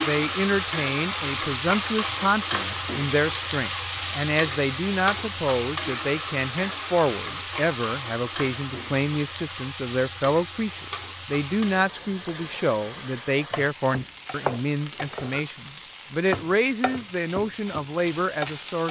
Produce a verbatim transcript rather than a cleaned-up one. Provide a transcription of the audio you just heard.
They entertain a presumptuous confidence in their strength, and as they do not suppose that they can henceforward ever have occasion to claim the assistance of their fellow creatures, they do not scruple to show that they care for labor in men's estimation. But it raises the notion of labor as a source